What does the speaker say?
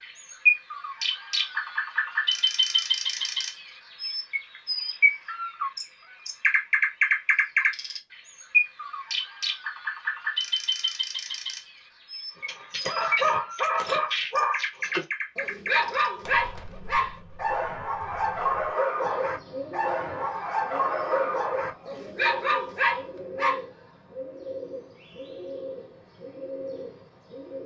(no speech)